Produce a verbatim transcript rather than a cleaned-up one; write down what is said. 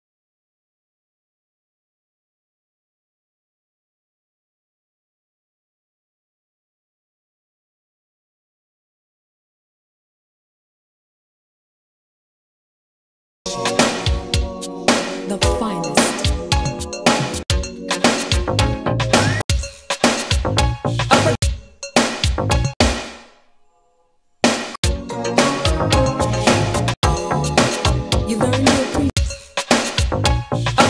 The finest. You learn to appreciate.